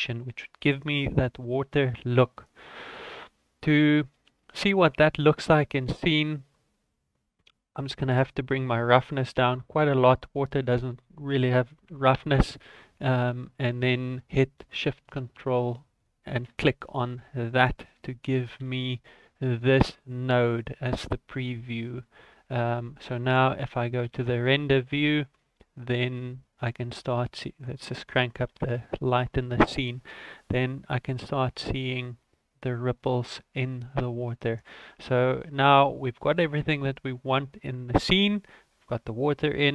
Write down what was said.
which would give me that water look. To see what that looks like in scene, I'm just going to have to bring my roughness down quite a lot. Water doesn't really have roughness, and then hit Shift Control and click on that to give me this node as the preview. So now if I go to the render view, then I can start see. Let's just crank up the light in the scene. Then I can start seeing the ripples in the water. So now we've got everything that we want in the scene. We've got the water in.